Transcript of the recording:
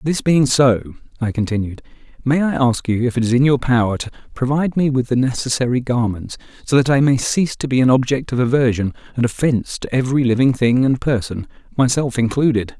This being so, I continued, may I ask you if it is in your power to provide me with the necessary garments, so that I may cease to be an object of aversion and offence to every living thing and person, myself included?